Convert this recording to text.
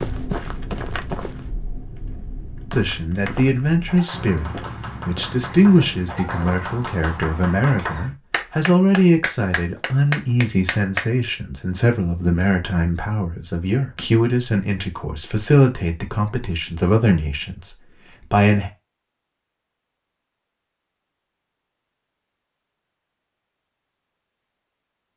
That the adventurous spirit, which distinguishes the commercial character of America, has already excited uneasy sensations in several of the maritime powers of Europe. Circuitous and intercourse facilitate the competitions of other nations by